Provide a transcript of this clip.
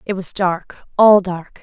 It was dark, all dark.